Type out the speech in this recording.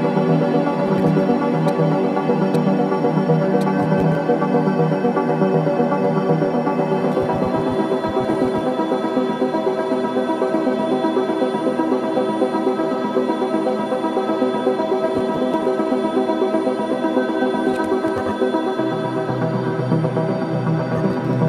(no speech)